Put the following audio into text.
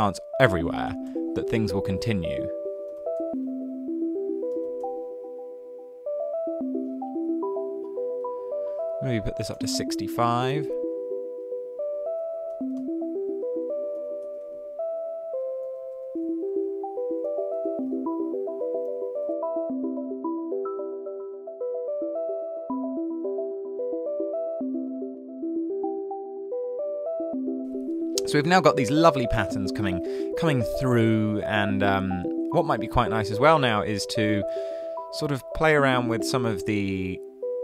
clouds everywhere that things will continue. Maybe put this up to 65. So we've now got these lovely patterns coming through, and what might be quite nice as well now is to sort of play around with some of the